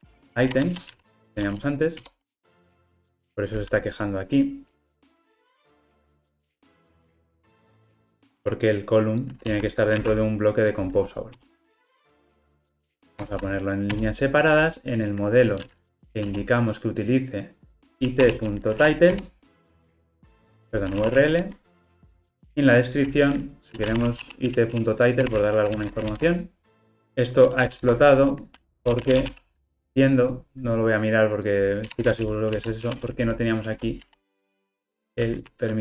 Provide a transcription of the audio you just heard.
items que teníamos antes. Por eso se está quejando aquí. Porque el column tiene que estar dentro de un bloque de composable. Vamos a ponerlo en líneas separadas. En el modelo que indicamos que utilice it.title, perdón, URL. Y en la descripción, si queremos it.title por darle alguna información. Esto ha explotado porque, no lo voy a mirar porque estoy casi seguro que es eso, porque no teníamos aquí el permiso.